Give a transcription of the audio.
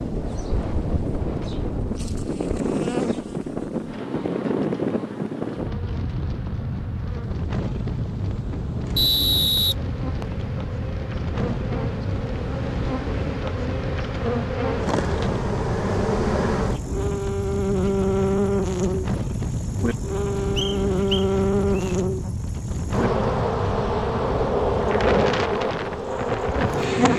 (no speech)